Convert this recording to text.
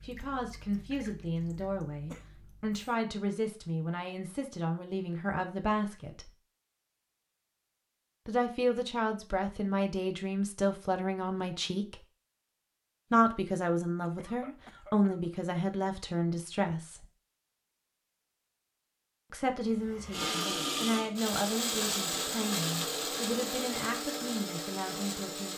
She paused confusedly in the doorway and tried to resist me when I insisted on relieving her of the basket. Did I feel the child's breath in my daydream still fluttering on my cheek? Not because I was in love with her, only because I had left her in distress. Accepted his invitation, and I had no other reason to claim him. It would have been an act of meanness allowed him to